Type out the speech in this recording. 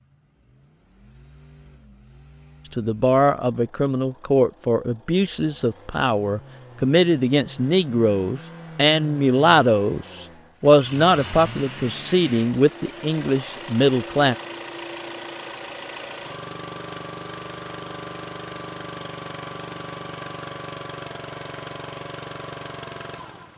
to the bar of a criminal court for abuses of power committed against Negroes and mulattoes was not a popular proceeding with the English middle class.